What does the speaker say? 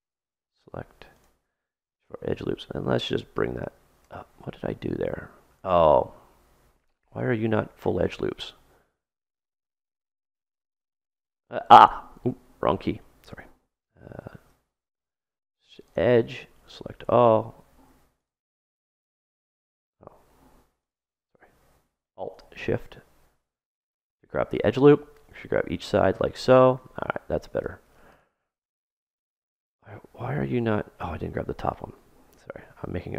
Select for edge loops, and let's just bring that up. What did I do there? Oh, why are you not full edge loops? Wrong key. Sorry. Edge, select all. Oh, sorry. Alt Shift to grab the edge loop. You should grab each side like so. All right, that's better. Why are you not? Oh, I didn't grab the top one. Sorry, I'm making